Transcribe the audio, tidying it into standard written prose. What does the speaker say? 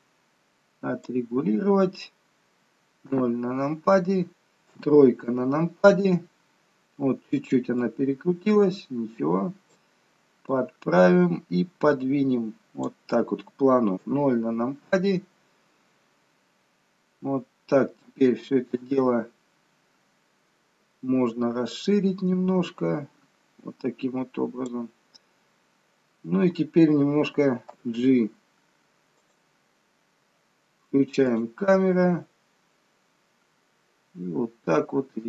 отрегулировать. 0 на нампаде, 3 на нампаде. Вот чуть-чуть она перекрутилась, ничего. Подправим и подвинем вот так вот к плану. 0 на нампаде. Вот так теперь все это дело можно расширить немножко. Вот таким вот образом. Ну и теперь немножко G. Включаем камеру. И вот так вот